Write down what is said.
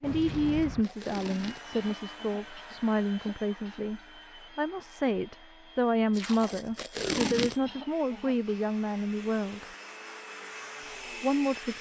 "Indeed he is, Mrs. Allen," said Mrs. Thorpe, smiling complacently. "I must say it, though I am his mother, that there is not a more agreeable young man in the world." One more trip